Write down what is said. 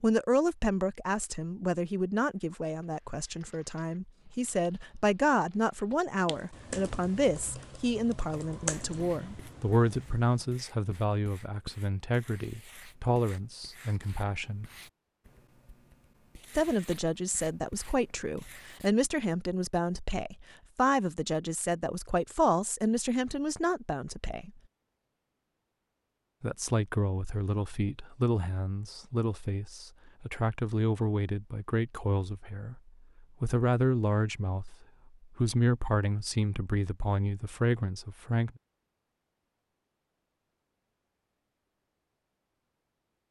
When the Earl of Pembroke asked him whether he would not give way on that question for a time, he said, "By God, not for 1 hour," and upon this he and the Parliament went to war. The words it pronounces have the value of acts of integrity, tolerance, and compassion. 7 of the judges said that was quite true, and Mr. Hampden was bound to pay. 5 of the judges said that was quite false, and Mr. Hampden was not bound to pay. That slight girl with her little feet, little hands, little face, attractively overweighted by great coils of hair, with a rather large mouth, whose mere parting seemed to breathe upon you the fragrance of frankness.